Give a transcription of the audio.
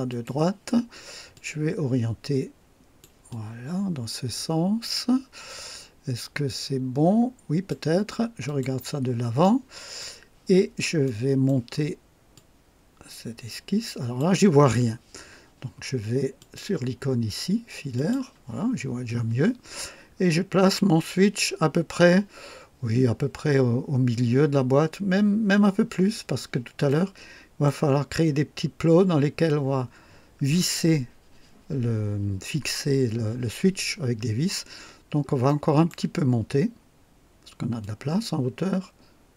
de droite, je vais orienter, voilà, dans ce sens. Est-ce que c'est bon? Oui, peut-être. Je regarde ça de l'avant. Et je vais monter cette esquisse. Alors là, j'y vois rien. Donc je vais sur l'icône ici, filaire. Voilà, j'y vois déjà mieux. Et je place mon switch à peu près, oui, à peu près au milieu de la boîte. Même un peu plus, parce que tout à l'heure, il va falloir créer des petits plots dans lesquels on va visser, fixer le switch avec des vis. Donc on va encore un petit peu monter, parce qu'on a de la place en hauteur.